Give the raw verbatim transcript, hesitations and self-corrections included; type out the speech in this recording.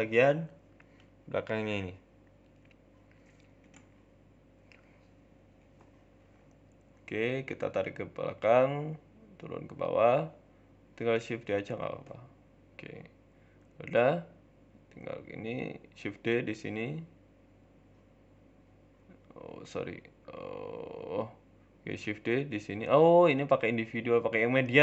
bagian belakangnya ini. Oke, kita tarik ke belakang, turun ke bawah, tinggal shift D aja nggak apa-apa. Oke, udah, tinggal gini, shift D di sini. Oh sorry, oh, oke shift D di sini. Oh ini pakai individual, pakai yang media.